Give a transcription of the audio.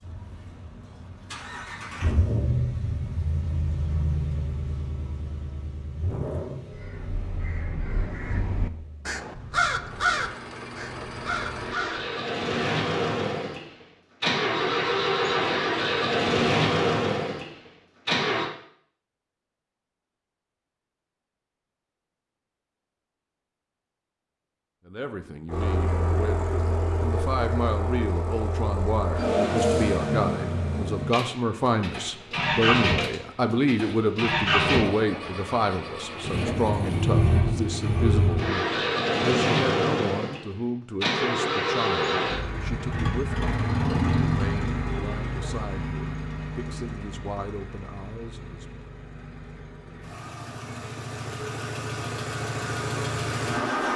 And everything you need in the 5-mile reel of Ultron wire was to be our guide, was of gossamer fineness. But anyway, I believe it would have lifted the full weight of the 5 of us, so strong and tough as this invisible weight. As she had no one to whom to entrust the child, she took it with her, remained around beside her, fixing his wide-open eyes and his